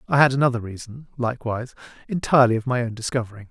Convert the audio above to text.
I had another reason, likewise, entirely of my own discovering.